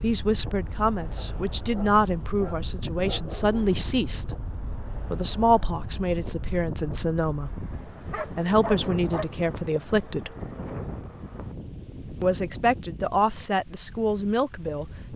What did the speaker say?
These whispered comments, which did not improve our situation, suddenly ceased, for the smallpox made its appearance in Sonoma, and helpers were needed to care for the afflicted. Was expected to offset the school's milk bill